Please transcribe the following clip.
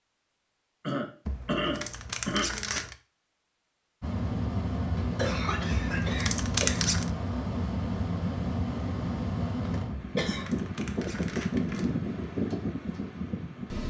(no speech)